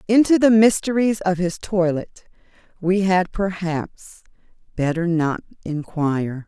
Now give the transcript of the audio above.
into the mysteries of his toilet we had perhaps better not inquire.